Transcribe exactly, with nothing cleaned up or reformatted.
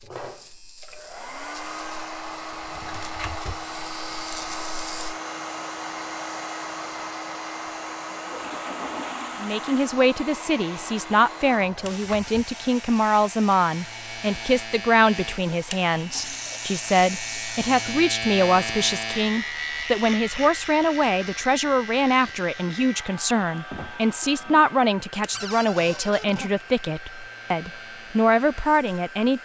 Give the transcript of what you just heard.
Making his way to the city, ceased not faring till he went into King Kamar al Zaman and kissed the ground between his hands. She said, "It hath reached me, O auspicious King, that when his horse ran away, the treasurer ran after it in huge concern, and ceased not running to catch the runaway till it entered a thicket, nor ever parting at any